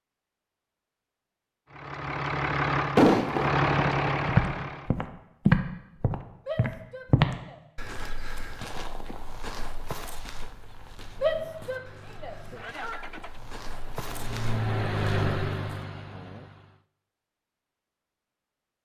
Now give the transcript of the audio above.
(no speech)